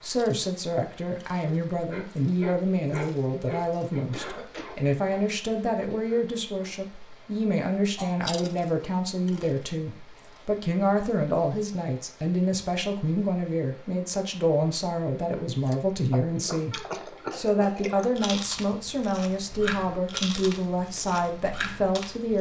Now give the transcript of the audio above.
"Sir," said Sir Ector, "I am your brother, and ye are the man in the world that I love most; and if I understood that it were your disworship, ye may understand I would never counsel you thereto. But King Arthur and all his knights, and in especial Queen Guenever, made such dole and sorrow that it was marvel to hear and see. So that the other knight smote Sir Melias through hauberk and through the left side that he fell to the